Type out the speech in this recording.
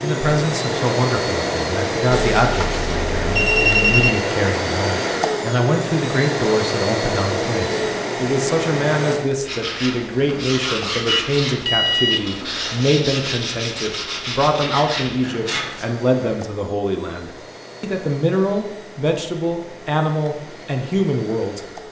The presents are so wonderful looking, I forgot the object of my journey, and immediately carried me home, and I went through the great doors that opened on the place. It was such a man as this that freed a great nation from the chains of captivity, made them contented, brought them out from Egypt, and led them to the Holy Land. That the mineral, vegetable, animal, and human world